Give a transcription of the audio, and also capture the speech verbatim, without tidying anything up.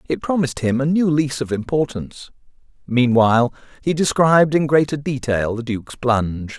It promised him a new lease of importance. Meanwhile, he described in greater detail the Duke's plunge.